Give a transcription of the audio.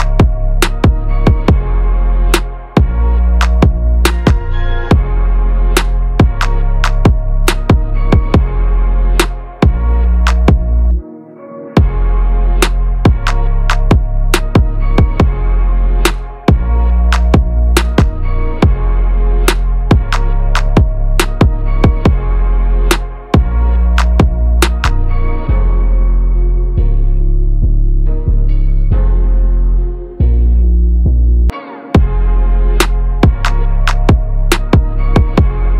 (no speech)